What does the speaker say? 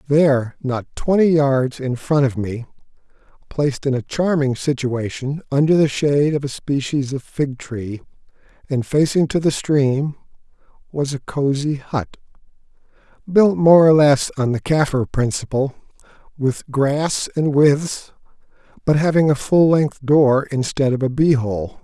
There, not 20 yards in front of me, placed in a charming situation under the shade of a species of fig tree, and facing to the stream, was a cozy hut, built more or less on the Kaffir principle, with grass and withes, but having a full-length door instead of a bee-hole.